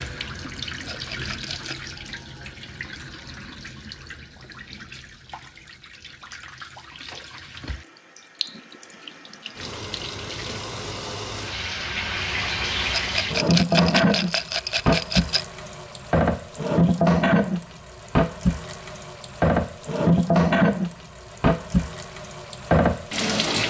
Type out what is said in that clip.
(no speech)